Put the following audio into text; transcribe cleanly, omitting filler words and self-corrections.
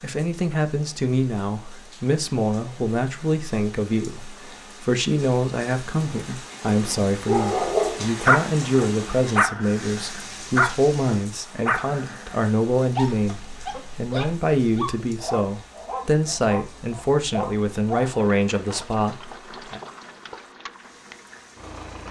If anything happens to me now, Miss Mora will naturally think of you, for she knows I have come here. I am sorry for you. You cannot endure the presence of neighbors whose whole minds and conduct are noble and humane, and known by you to be so. Within sight, and fortunately within rifle range of the spot,